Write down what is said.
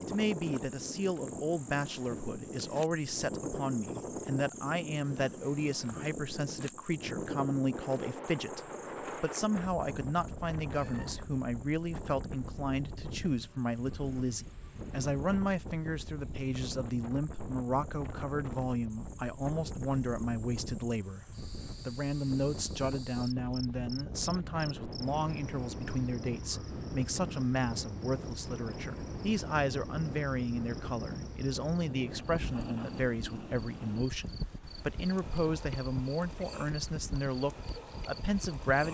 It may be that the seal of old bachelorhood is already set upon me, and that I am that odious and hypersensitive creature commonly called a fidget, but somehow I could not find the governess whom I really felt inclined to choose for my little Lizzie. As I run my fingers through the pages of the limp, morocco-covered volume, I almost wonder at my wasted labor. The random notes jotted down now and then, sometimes with long intervals between their dates, make such a mass of worthless literature. These eyes are unvarying in their color. It is only the expression of them that varies with every emotion. But in repose they have a mournful earnestness in their look, a pensive gravity